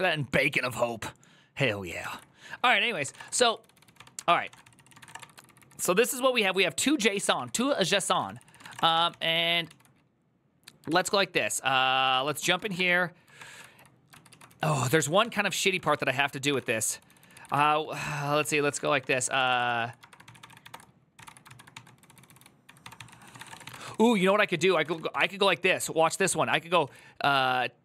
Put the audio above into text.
And bacon of hope. Hell yeah. All right, anyways, so, all right. So this is what we have. We have two Jason, and let's go like this. Let's jump in here. Oh, there's one kind of shitty part that I have to do with this. Let's see, let's go like this. Ooh, you know what I could do? I could go like this. Watch this one. I could go